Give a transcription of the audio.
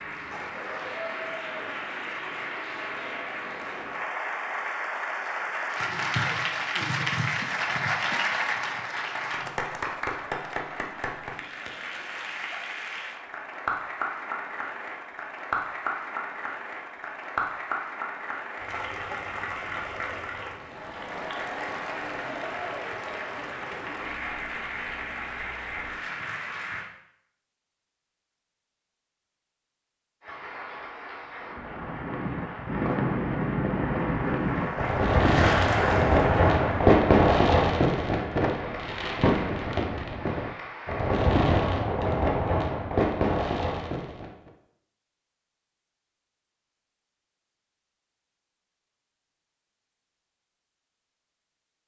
(no speech)